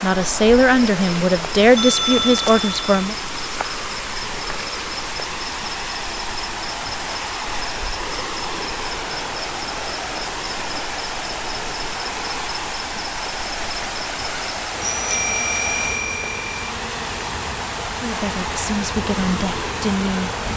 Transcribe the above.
Not a sailor under him would have dared dispute his orders for a moment. We better, as soon as we get on deck, didn't we?